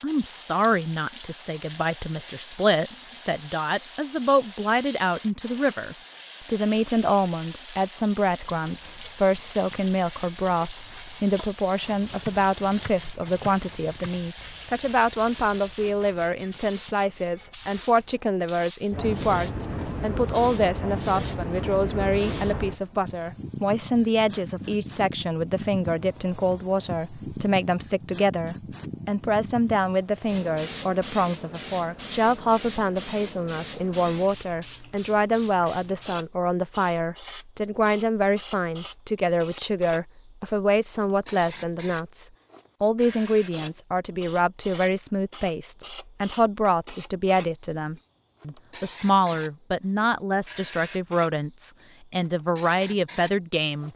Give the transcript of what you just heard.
"I'm sorry not to say good by to Mr. Split," said Dot, as the boat glided out into the river. To the meat and almond add some bread crumbs, first soaked in milk or broth, in the proportion of about 1/5 of the quantity of the meat. Cut about 1 pound of veal liver in thin slices, and 4 chicken livers in 2 parts, and put all this in a saucepan with rosemary and a piece of butter. Moisten the edges of each section with the finger dipped in cold water, to make them stick together, and press them down with the fingers or the prongs of a fork. Shelve 1/2 pound of hazelnuts in warm water, and dry them well at the sun or on the fire. Then grind them very fine, together with sugar, of a weight somewhat less than the nuts. All these ingredients are to be rubbed to a very smooth paste, and hot broth is to be added to them. The smaller but not less destructive rodents, and a variety of feathered game,